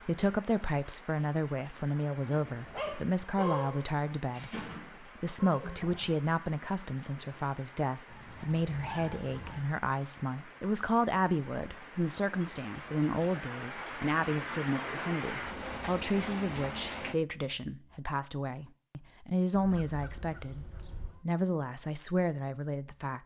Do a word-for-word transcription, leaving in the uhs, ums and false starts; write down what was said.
They took up their pipes for another whiff when the meal was over, but Miss Carlyle retired to bed. The smoke, to which she had not been accustomed since her father's death, had made her head ache and her eyes smart. It was called Abbeywood, from the circumstance that in old days an abbey had stood in its vicinity, all traces of which, save tradition, had passed away. And it is only as I expected. Nevertheless, I swear that I have related the fact.